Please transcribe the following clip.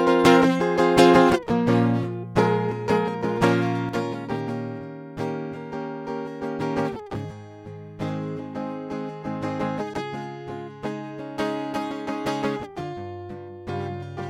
(no speech)